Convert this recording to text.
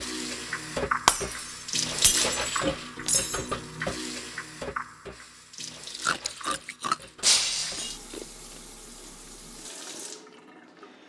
(no speech)